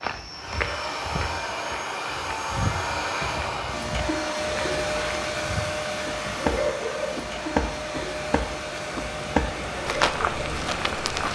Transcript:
(no speech)